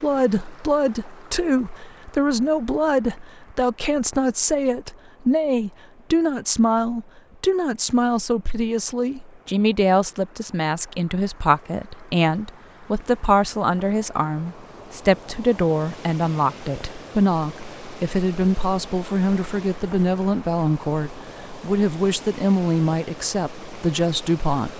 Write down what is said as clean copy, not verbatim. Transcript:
Blood, blood, too! There is no blood! Thou canst not say it! Nay, do not smile! Do not smile so piteously!" Jimmie Dale slipped his mask into his pocket, and, with the parcel under his arm, stepped to the door and unlocked it. Binnock, if it had been possible for him to forget the benevolent Valancourt, would have wished that Emily might accept the just Du Pont.